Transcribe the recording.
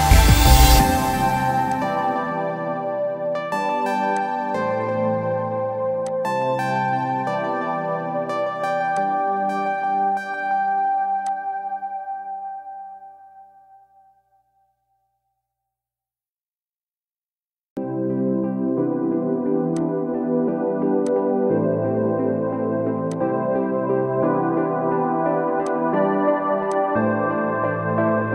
(no speech)